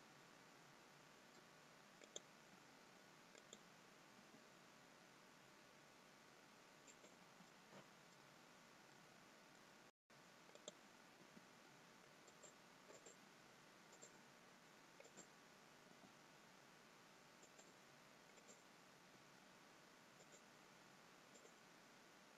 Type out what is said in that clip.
(no speech)